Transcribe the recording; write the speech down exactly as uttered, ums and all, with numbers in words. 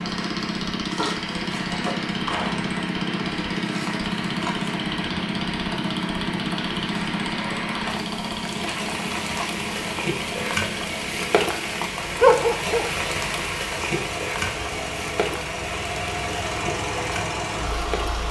(no speech)